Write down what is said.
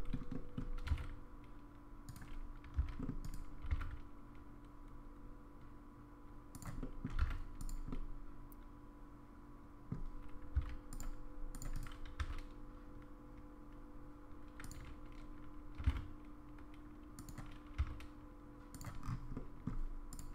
(no speech)